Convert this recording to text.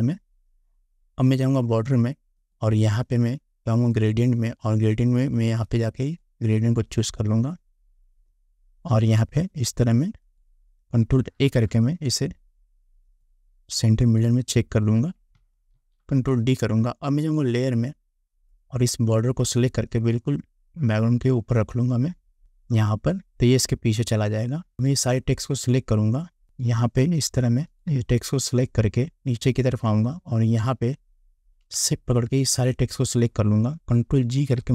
में, अब मैं जाऊँगा बॉर्डर में और यहाँ पे मैं जाऊँगा ग्रेडियंट में, और ग्रेडियंट में मैं यहाँ पे जाके ग्रेडियंट को चूज़ कर लूँगा और यहाँ पे इस तरह मैं Ctrl A करके मैं इसे सेंटर मिडल में चेक कर लूँगा, Ctrl D करूँगा। अब मैं जाऊँगा लेयर में और इस बॉर्डर को सिलेक्ट करके बिल्कुल बैकग्राउंड के ऊपर रख लूँगा मैं यहाँ पर, तो ये इसके पीछे चला जाएगा। मैं सारे टेक्स्ट को सिलेक्ट करूँगा, यहाँ पे इस तरह मैं ये टेक्स्ट को सिलेक्ट करके नीचे की तरफ आऊँगा और यहाँ पे शिफ्ट पकड़ के इस सारे टेक्स्ट को सिलेक्ट कर लूँगा, Ctrl G करके